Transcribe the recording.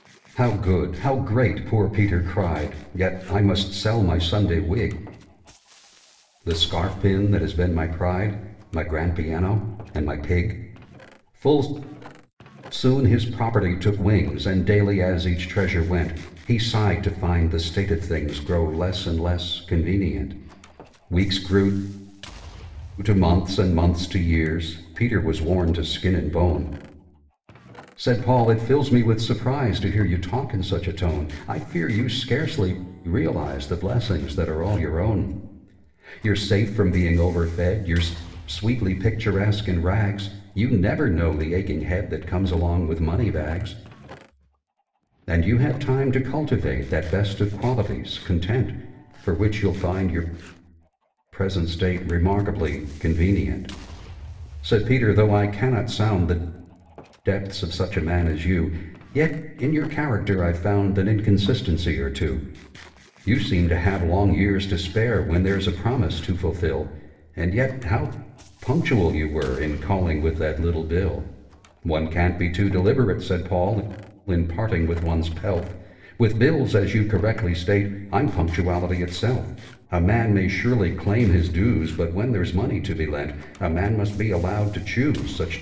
How good, how great, poor Peter cried, yet I must sell my Sunday wig. The scarf pin that has been my pride, my grand piano, and my pig. Full soon his property took wings, and daily as each treasure went, he sighed to find the state of things grow less and less convenient. Weeks grew to months, and months to years. Peter was worn to skin and bone. Said Paul, "It fills me with surprise to hear you talk in such a tone. I fear you scarcely realize the blessings that are all your own. You're safe from being overfed, you're sweetly picturesque in rags. You never know the aching head that comes along with money bags. And you have time to cultivate that best of qualities, content, for which you'll find your present state remarkably convenient." Said Peter, "Though I cannot sound the depths of such a man as you, yet in your character I found an inconsistency or two. You seem to have long years to spare when there's a promise to fulfill, and yet how punctual you were in calling with that little bill." "One can't be too deliberate," said Paul, "in parting with one's pelf. With bills, as you correctly state, I'm punctuality itself. A man may surely claim his dues, but when there's money to be lent, a man must be allowed to choose such